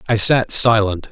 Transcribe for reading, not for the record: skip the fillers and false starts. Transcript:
I sat silent.